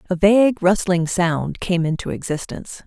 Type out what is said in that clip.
A vague, rustling sound came into existence.